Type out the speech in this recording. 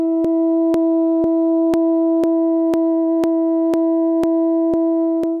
(no speech)